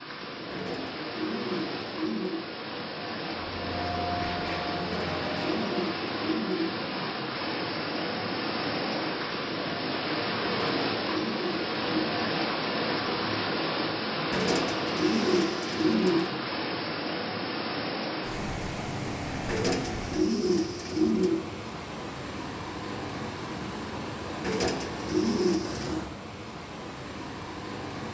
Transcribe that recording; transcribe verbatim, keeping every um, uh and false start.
(no speech)